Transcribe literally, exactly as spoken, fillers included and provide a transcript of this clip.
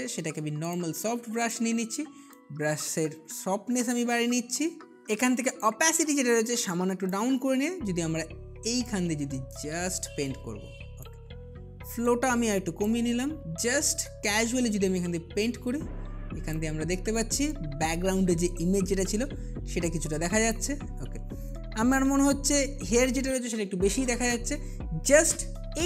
সেটাকে আমি normal soft brush নিয়ে নিচ্ছি, ব্রাশের সফটনেস আমি বাড়িয়ে নিচ্ছি। এখান থেকে অপাসিটি যেটা রয়েছে সামান্য একটু ডাউন করে নিয়ে যদি আমরা এইখান দিয়ে যদি জাস্ট পেন্ট করবো, ফ্লোটা আমি আর একটু কমিয়ে নিলাম, জাস্ট ক্যাজুয়ালি যদি আমি এখান দিয়ে পেন্ট করি, এখান দিয়ে আমরা দেখতে পাচ্ছি ব্যাকগ্রাউন্ডে যে ইমেজ যেটা ছিল সেটা কিছুটা দেখা যাচ্ছে। ওকে, আমার মনে হচ্ছে হেয়ার যেটা রয়েছে সেটা একটু বেশি দেখা যাচ্ছে। জাস্ট